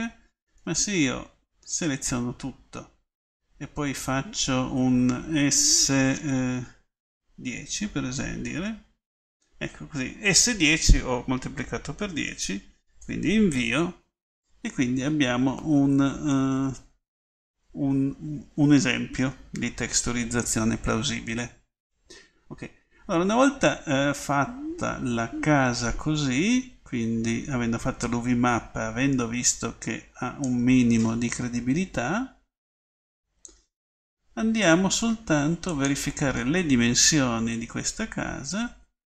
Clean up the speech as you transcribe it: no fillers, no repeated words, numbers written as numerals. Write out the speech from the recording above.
Ma se io seleziono tutto e poi faccio un S10 per esempio, ecco così, S10 ho moltiplicato per 10, quindi invio, e quindi abbiamo un esempio di texturizzazione plausibile. Ok, allora una volta fatta la casa così, quindi avendo fatto l'UV mappa, avendo visto che ha un minimo di credibilità, andiamo soltanto a verificare le dimensioni di questa casa